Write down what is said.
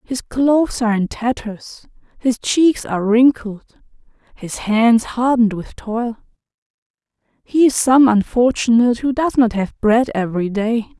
His clothes are in tatters, his cheeks are wrinkled, his hands hardened with toil. He is some unfortunate who does not have bread every day.